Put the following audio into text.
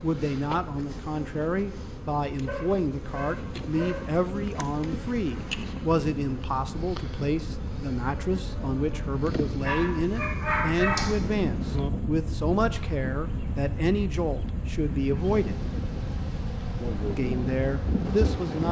Would they not, on the contrary, by employing the cart, leave every arm free? Was it impossible to place the mattress on which Herbert was laying in it, and to advance with so much care that any jolt should be avoided? Game there. This was not